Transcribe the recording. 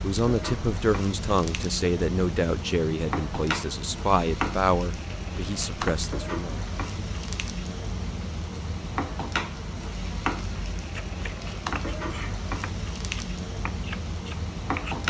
It was on the tip of Durham's tongue to say that no doubt Jerry had been placed as a spy at the Bower, but he suppressed this remark.